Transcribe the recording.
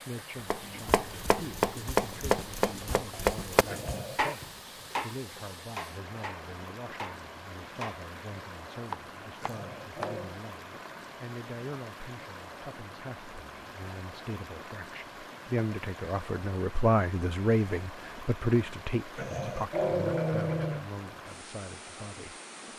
Make sure to try to contribute to he lives hard by. His mother was in Russia and his father a drunken soldier, described as living alone, and the diurnal pension of tuppence halfpenny in an unstatable fraction. The undertaker offered no reply to this raving, but produced a tape from his pocket and knelt down for a moment by the side of the body.